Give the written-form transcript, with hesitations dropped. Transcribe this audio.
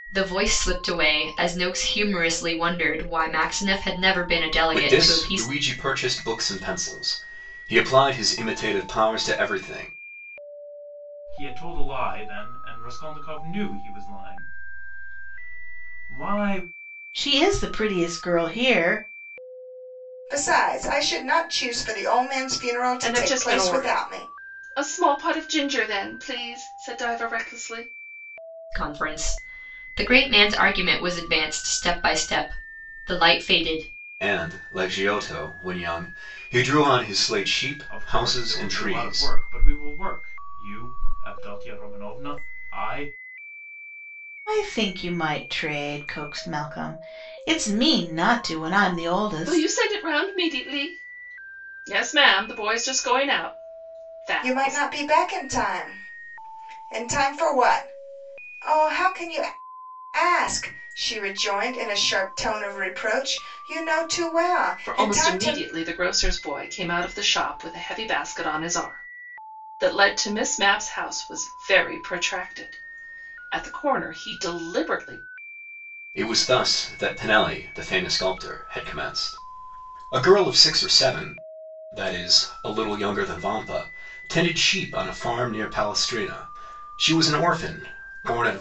The voice slipped away as Noakes humorously wondered why Maxineff had never been a delegate to a peace... Luigi purchased books and pencils. He applied his imitative powers to everything. He had told a lie, then, and Raskolnikov knew he was lying. Why... She is the prettiest girl here. Besides, I should not choose for the old man's funeral to take place without me. A small pot of ginger, then, please, said Diva recklessly. Conference. The great man's argument was advanced step by step. The light faded. And, like Giotto, when young, he drew on his slate sheep, houses, and trees. A lot of work, but we will work. You, Avdotia Romanovna, I think you might trade, coaxed Malcolm. It's mean not to when I'm the oldest. Will you send it round immediately? Yes, ma'am. The boy's just going out. Fast. You might not be back in time. In time for what? Oh, how can you ask? She rejoined in a sharp tone of reproach. You know too well. For almost immediately the grocer's boy came out of the shop with a heavy basket on his arm. That led to Miss Mapp's house was very protracted. At the corner he deliberately... It was thus that Pinelli, the famous sculptor, had commenced. A girl of 6 or 7, that is, a little younger than Vampa, tended sheep on a farm near Palestrina. She was an orphan, born at